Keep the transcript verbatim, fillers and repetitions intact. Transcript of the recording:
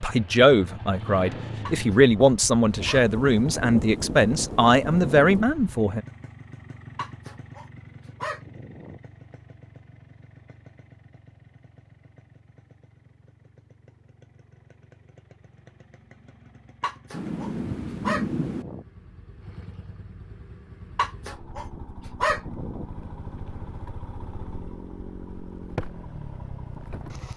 "By Jove," I cried, "if he really wants someone to share the rooms and the expense, I am the very man for him."